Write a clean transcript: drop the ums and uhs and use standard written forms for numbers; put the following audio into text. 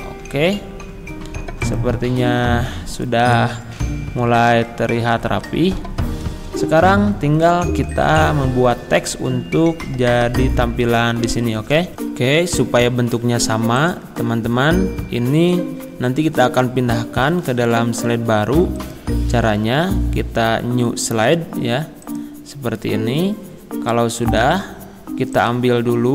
Oke, sepertinya sudah mulai terlihat rapi. Sekarang tinggal kita membuat teks untuk jadi tampilan di sini. Oke, supaya bentuknya sama, teman-teman, ini nanti kita akan pindahkan ke dalam slide baru. Caranya kita new slide ya, seperti ini. Kalau sudah, kita ambil dulu